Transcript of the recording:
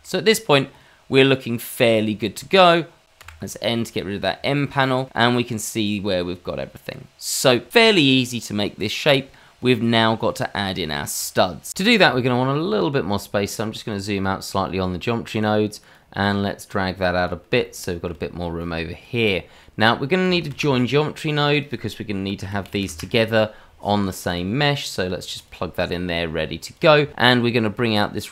So at this point, we're looking fairly good to go. Let's N to get rid of that M panel, and we can see where we've got everything. So fairly easy to make this shape. We've now got to add in our studs. To do that, we're going to want a little bit more space, so I'm just going to zoom out slightly on the geometry nodes, and let's drag that out a bit so we've got a bit more room over here. Now we're going to need a join geometry node because we're going to need to have these together on the same mesh, so let's just plug that in there ready to go, and we're going to bring out this